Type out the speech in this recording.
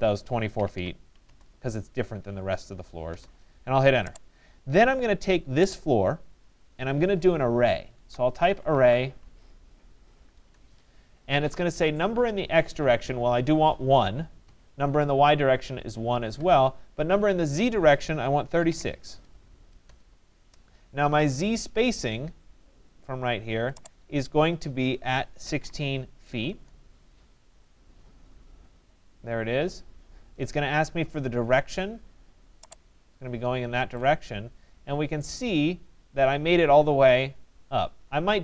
those 24 feet because it's different than the rest of the floors, and I'll hit enter. Then I'm going to take this floor and I'm going to do an array. So I'll type array, and it's going to say number in the x direction. Well, I do want 1. Number in the y direction is 1 as well, but number in the z direction I want 36. Now my z spacing from right here is going to be at 16 feet. There it is. It's going to ask me for the direction. It's going to be going in that direction. And we can see that I made it all the way up. I might